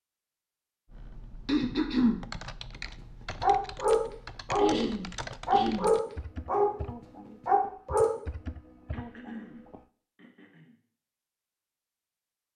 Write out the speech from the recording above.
(no speech)